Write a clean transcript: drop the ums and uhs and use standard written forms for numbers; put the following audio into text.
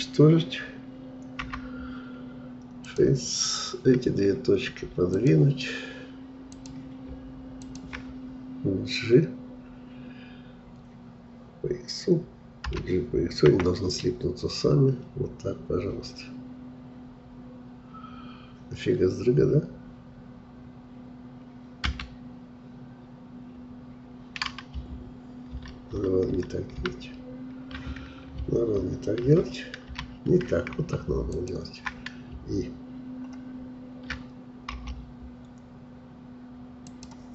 уничтожить. 6. Эти две точки подвинуть. G по X. G по X. Они должны слипнуться сами. Вот так, пожалуйста. Офига сдрыга, да? Надо не так делать. Надо не так делать. Не так. Вот так надо было делать. И